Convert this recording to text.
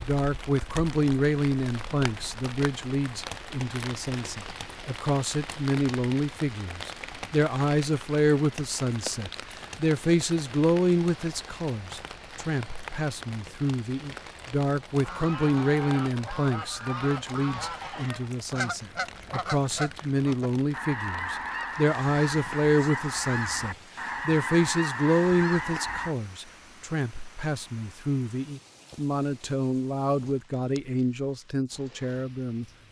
Dark with crumbling railing and planks, the bridge leads into the sunset. Across it, many lonely figures, their eyes aflare with the sunset, their faces glowing with its colors, tramp past me through the dark with crumbling railing and planks, the bridge leads into the sunset. Across it, many lonely figures, their eyes aflare with the sunset, their faces glowing with its colors, tramp past me through the monotone, loud with gaudy angels, tinsel cherubim,